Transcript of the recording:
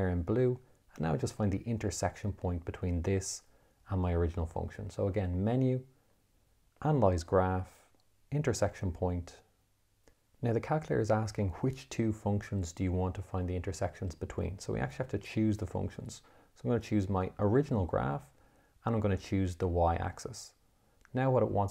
in blue, and now just find the intersection point between this and my original function. So again, menu, analyze graph, intersection point. Now the calculator is asking which two functions do you want to find the intersections between. So we actually have to choose the functions. So I'm going to choose my original graph, and I'm going to choose the y-axis. Now what it wants